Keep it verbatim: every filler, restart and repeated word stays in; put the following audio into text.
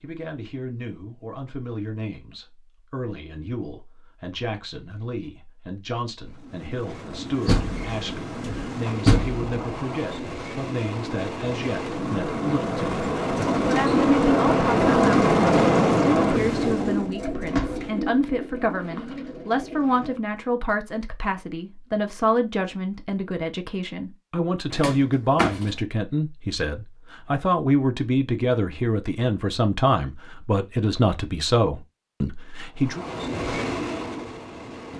he began to hear new or unfamiliar names. Early and Ewell, and Jackson and Lee, and Johnston and Hill and Stewart and Ashby, names that he would never forget, but names that as yet meant little to him. But after nearly all talk about he appears to have been a weak prince, and unfit for government, less for want of natural parts and capacity than of solid judgment and a good education. "I want to tell you good-bye, Mister Kenton," he said. "I thought we were to be together here at the inn for some time, but it is not to be so." He drew